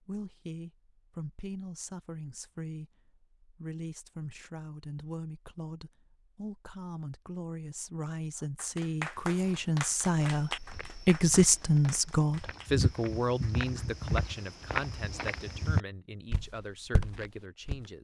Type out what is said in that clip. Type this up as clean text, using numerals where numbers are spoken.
will he, from penal sufferings free, released from shroud and wormy clod, all calm and glorious rise and see creation's sire, existence God. Physical world means the collection of contents that determine in each other certain regular changes.